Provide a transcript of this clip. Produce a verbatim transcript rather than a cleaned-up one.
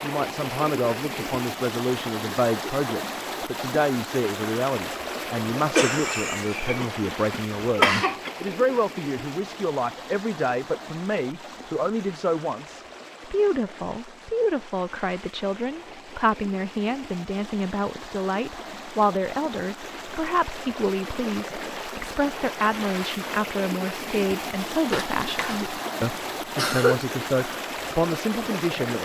You might some time ago have looked upon this resolution as a vague project, but today you see it as a reality, and you must submit to it under the penalty of breaking your word. It is very well for you who risk your life every day, but for me, who only did so once... Beautiful, beautiful, cried the children, clapping their hands and dancing about with delight, while their elders, perhaps equally pleased, expressed their admiration after a more staid and sober fashion. As Ted wanted to say, upon the simple condition that